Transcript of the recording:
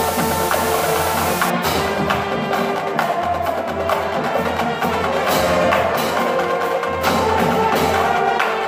(no speech)